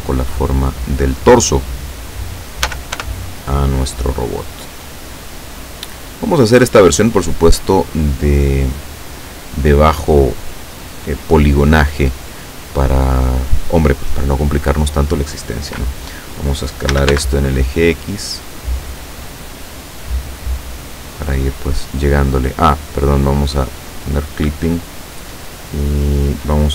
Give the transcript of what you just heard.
con la forma del torso a nuestro robot. Vamos a hacer esta versión, por supuesto, de bajo poligonaje para no complicarnos tanto la existencia, ¿no? Vamos a escalar esto en el eje X para ir pues llegándole. Perdón, vamos a poner clipping y vamos